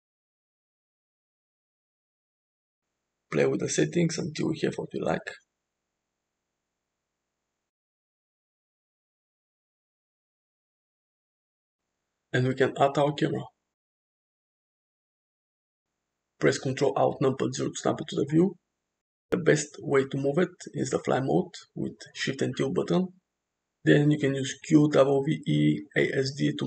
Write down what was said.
Play with the settings until you have what you like. And we can add our camera. Press Ctrl Alt Numpad 0 to snap it to the view. The best way to move it is the fly mode with Shift and Tilt button. Then you can use Q, WE, ASD to